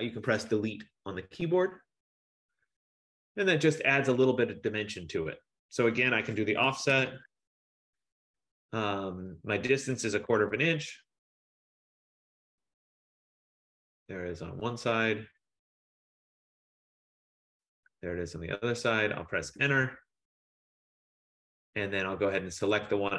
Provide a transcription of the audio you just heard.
you can press delete on the keyboard. And that just adds a little bit of dimension to it. So again, I can do the offset. My distance is 1/4 of an inch. There it is on one side. There it is on the other side. I'll press enter. And then I'll go ahead and select the one